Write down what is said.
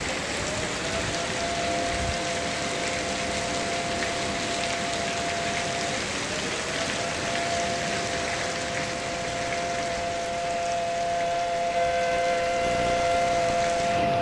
(no speech)